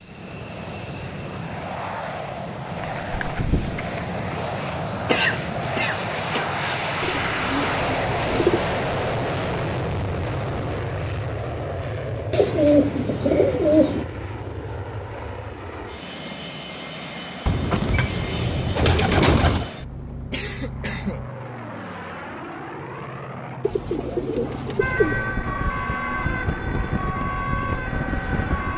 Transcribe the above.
(no speech)